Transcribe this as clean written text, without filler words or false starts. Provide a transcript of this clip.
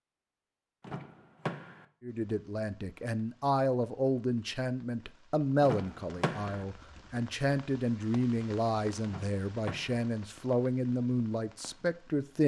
Bearded Atlantic, an isle of old enchantment, a melancholy isle, enchanted and dreaming lies and there by Shannon's flowing in the moonlight, spectre thin